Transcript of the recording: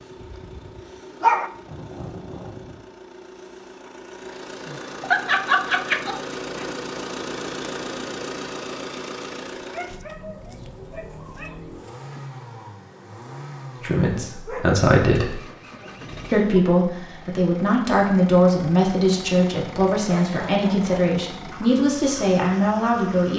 Instruments. That's how I did. Assured people that they would not darken the doors of the Methodist Church at Plover Sands for any consideration. Needless to say, I'm not allowed to go either.